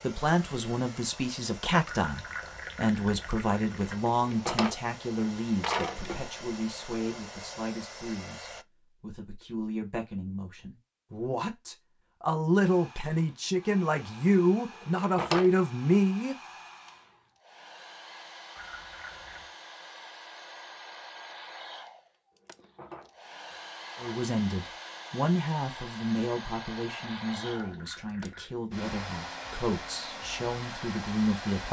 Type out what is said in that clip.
The plant was one of the species of cacti, and was provided with long, tentacular leaves that perpetually swayed with the slightest breeze, with a peculiar beckoning motion. "What? A little penny chicken like you, not afraid of me?" It was ended. One half of the male population of Missouri was trying to kill the other half, coats showing through the gloom of the apartment.